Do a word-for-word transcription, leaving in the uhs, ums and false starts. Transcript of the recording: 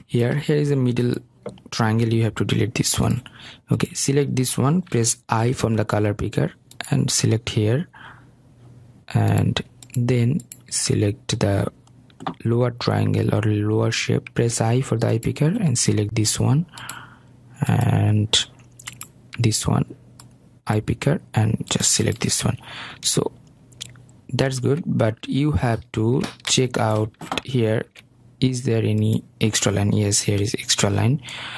here here is a middle triangle, you have to delete this one. Okay, select this one, press I from the color picker and select here, and then select the lower triangle or lower shape, press I for the eye picker and select this one and this one, eye picker, and just select this one. So that's good, but you have to check out here, is there any extra line? Yes, here is extra line.